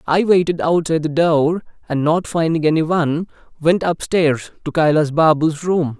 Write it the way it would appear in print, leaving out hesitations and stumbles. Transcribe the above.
I waited outside the door and, not finding anyone, went upstairs to Kailas Babu's room.